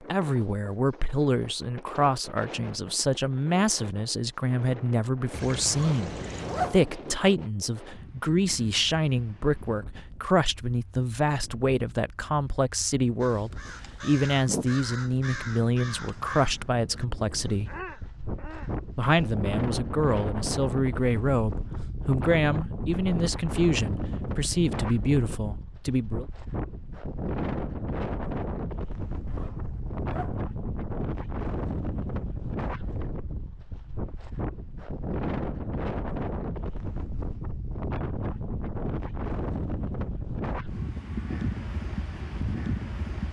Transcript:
Everywhere were pillars and cross archings of such a massiveness as Graham had never before seen. Thick titans of greasy, shining brickwork crushed beneath the vast weight of that complex city world, even as these anemic millions were crushed by its complexity. Behind the man was a girl in a silvery gray robe, whom Graham, even in this confusion, perceived to be beautiful, to be brilliant.